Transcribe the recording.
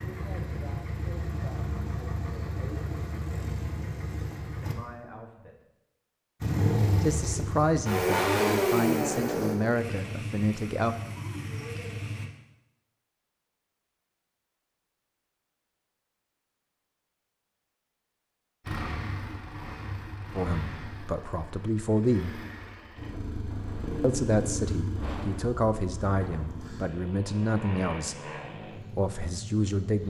It is a surprising fact that we find in Central America a phonetic alphabet. For him, but profitably for thee. To that city, he took off his diadem, but remitted nothing else of his usual dignity.